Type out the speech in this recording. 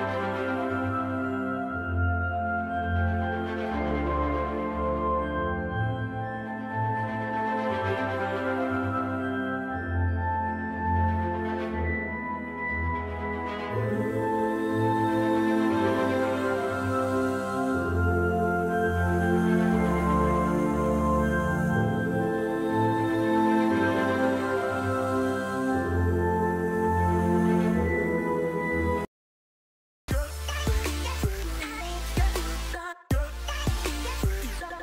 (no speech)